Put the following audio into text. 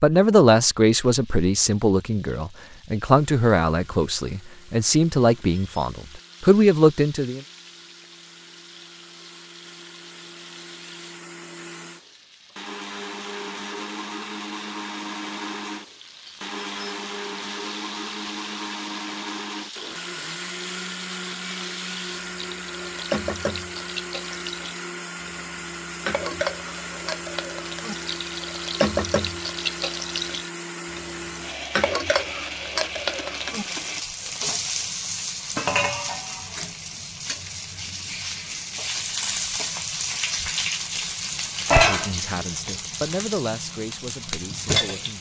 But nevertheless, Grace was a pretty, simple-looking girl and clung to her ally closely and seemed to like being fondled. Could we have looked into the... cat and stick. But nevertheless, Grace was a pretty, simple-looking